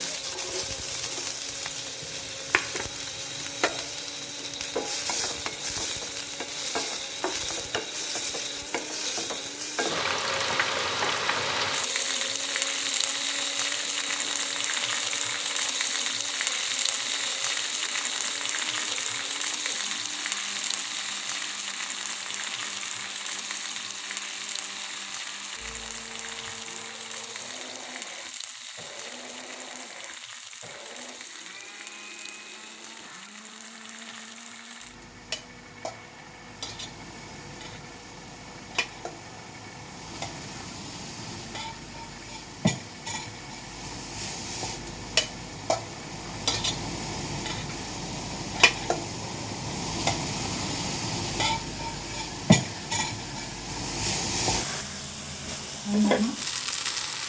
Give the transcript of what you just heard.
(no speech)